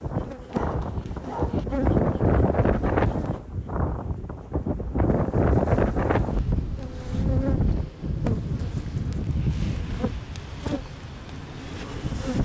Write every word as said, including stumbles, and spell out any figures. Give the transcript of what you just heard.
(no speech)